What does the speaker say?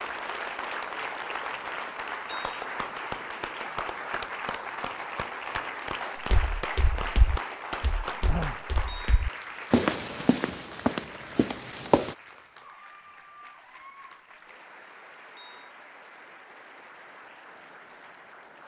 (no speech)